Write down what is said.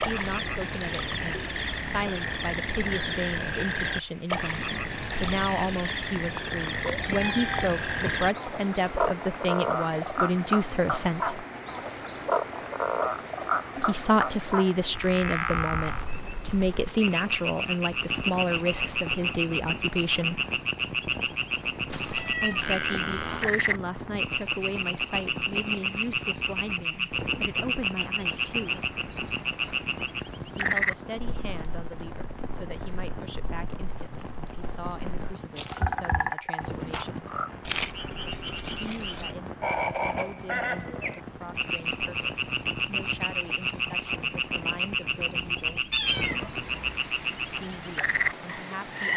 He had not spoken of it tonight, silenced by the piteous bane of insufficient income. But now almost he was free. When he spoke, the breadth and depth of the thing it was would induce her assent. He sought to flee the strain of the moment, to make it seem natural and like the smaller risks of his daily occupation. Oh, Becky, the explosion last night took away my sight, made me a useless blind man, but it opened my eyes too. He held a steady hand on the lever, so that he might push it back instantly if he saw in the crucible too sudden a transformation. He knew that in no dim embers of cross-grained purpose, no shadowy intersections of the lines of good and evil, seemed real, and perhaps the